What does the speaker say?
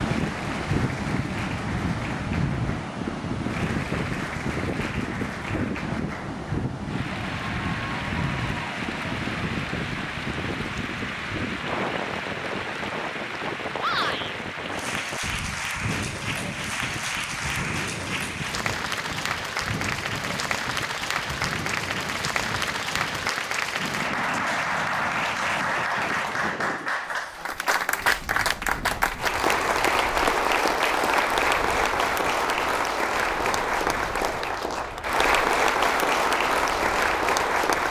(no speech)